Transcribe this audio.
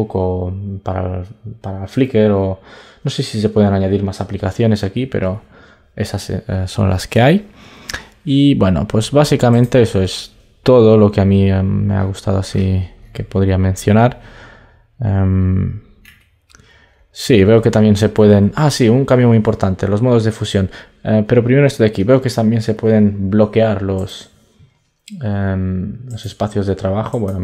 para Flickr, o no sé si se pueden añadir más aplicaciones aquí, pero esas son las que hay. Y bueno, pues básicamente eso es todo lo que a mí me ha gustado así que podría mencionar. Sí, veo que también se pueden... sí, un cambio muy importante, los modos de fusión. Pero primero esto de aquí, veo que también se pueden bloquear los espacios de trabajo. Bueno,